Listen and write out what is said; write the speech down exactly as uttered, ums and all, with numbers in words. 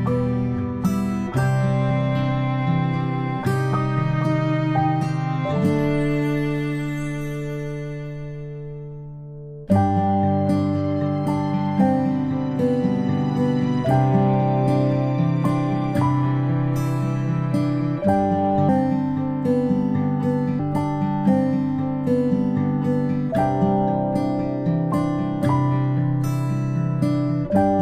(no speech)